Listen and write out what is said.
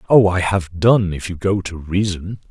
Oh, I have done if you go to reason.